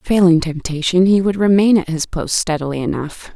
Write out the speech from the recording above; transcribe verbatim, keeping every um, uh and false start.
Failing temptation, he would remain at his post steadily enough.